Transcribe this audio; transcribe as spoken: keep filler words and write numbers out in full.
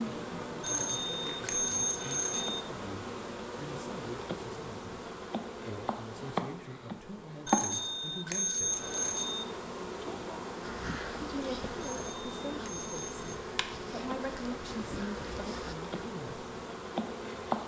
Did you make it or the Social Studies? Like my recollection seems dodgy.